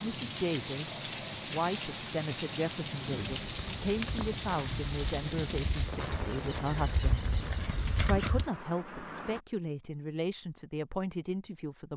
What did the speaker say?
Mrs. Davis, wife of Senator Jefferson Davis, came from the South in November of 1860 with her husband. For I could not help but speculate in relation to the appointed interview for the